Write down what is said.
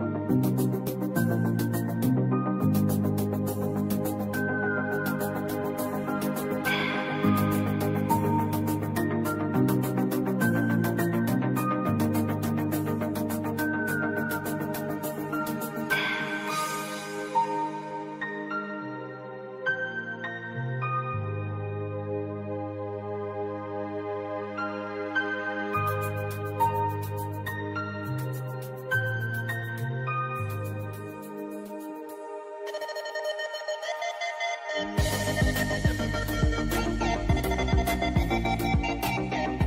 (no speech)